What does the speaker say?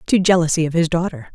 to jealousy of his daughter.